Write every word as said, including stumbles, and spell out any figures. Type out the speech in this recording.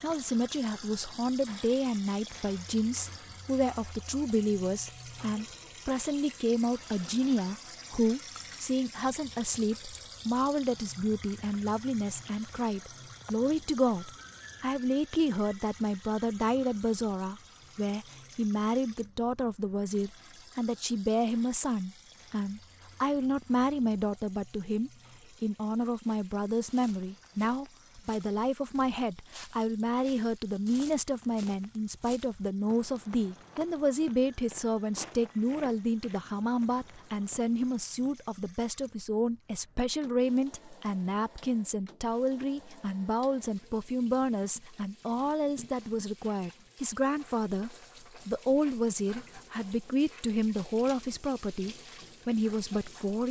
How the cemetery was haunted day and night by jinns who were of the true believers, and presently came out a genia who, seeing Hassan asleep, marveled at his beauty and loveliness and cried, "Glory to God! I have lately heard that my brother died at Bassorah, where he married the daughter of the Wazir, and that she bare him a son. And I will not marry my daughter but to him, in honor of my brother's memory. Now, by the life of my head, I will marry her to the meanest of my men, in spite of the nose of thee." Then the Wazir bade his servants take Nur al Din to the Hammam bath and send him a suit of the best of his own especial raiment, and napkins and towelry and bowls and perfume burners, and all else that was required. His grandfather, the old Wazir, had bequeathed to him the whole of his property when he was but four